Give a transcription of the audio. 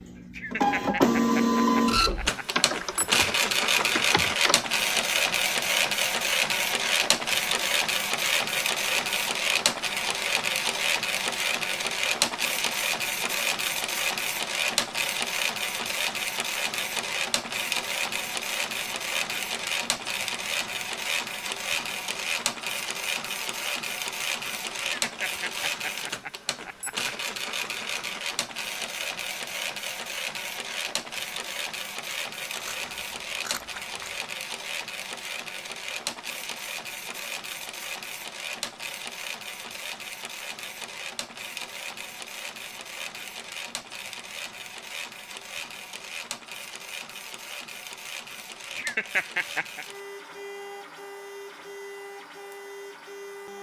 Ha ha ha ha!